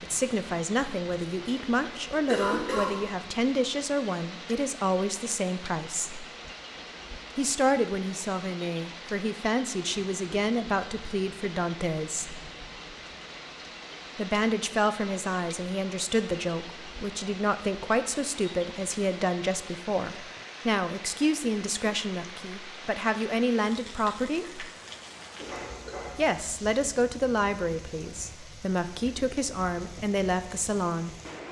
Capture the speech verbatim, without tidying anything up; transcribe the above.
It signifies nothing whether you eat much or little, whether you have ten dishes or one, it is always the same price. He started when he saw Renée, for he fancied she was again about to plead for Dantès. The bandage fell from his eyes, and he understood the joke, which he did not think quite so stupid as he had done just before. Now, excuse the indiscretion, Marquis, but have you any landed property? Yes, let us go to the library, please. The Marquis took his arm, and they left the salon.